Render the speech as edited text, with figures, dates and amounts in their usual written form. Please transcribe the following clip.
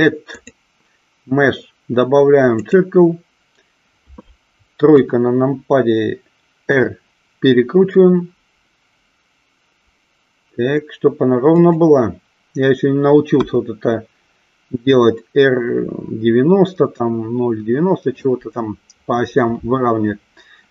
add mesh, добавляем цикл, тройка на нампаде R перекручиваем, так, чтобы она ровно была. Я еще не научился вот это делать R90, там 0,90, чего-то там по осям выравнивать.